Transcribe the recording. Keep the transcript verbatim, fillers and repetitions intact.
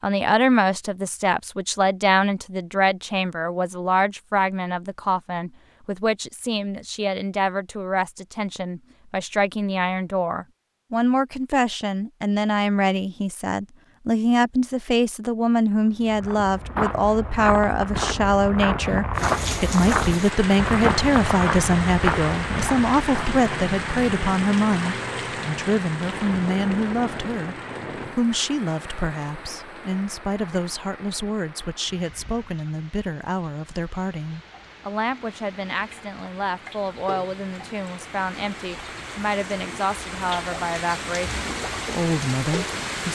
On the uttermost of the steps which led down into the dread chamber was a large fragment of the coffin, with which it seemed that she had endeavored to arrest attention by striking the iron door. "One more confession, and then I am ready," he said, looking up into the face of the woman whom he had loved with all the power of a shallow nature. It might be that the banker had terrified this unhappy girl with some awful threat that had preyed upon her mind, and driven her from the man who loved her, whom she loved perhaps, in spite of those heartless words which she had spoken in the bitter hour of their parting. A lamp which had been accidentally left full of oil within the tomb was found empty. It might have been exhausted, however, by evaporation. "Old mother," he